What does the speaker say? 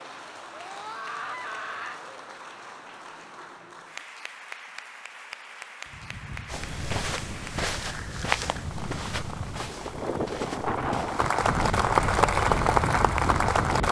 (no speech)